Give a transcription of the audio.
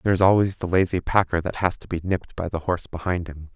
There's always the lazy packer that has to be nipped by the horse behind him.